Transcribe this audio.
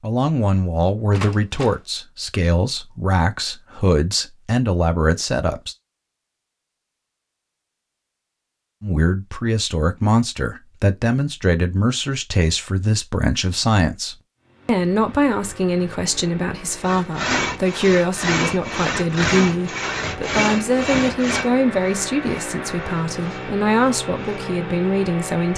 Along one wall were the retorts, scales, racks, hoods, and elaborate setups. Weird prehistoric monster that demonstrated Mercer's taste for this branch of science. And not by asking any question about his father, though curiosity was not quite dead within me, but by observing that he was growing very studious since we parted, and I asked what book he had been reading so intently.